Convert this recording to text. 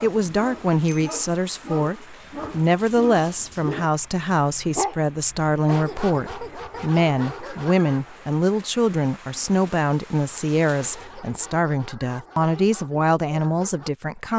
It was dark when he reached Sutter's Fort. Nevertheless, from house to house he spread the startling report. Men, women, and little children are snowbound in the Sierras and starving to death. Quantities of wild animals of different kinds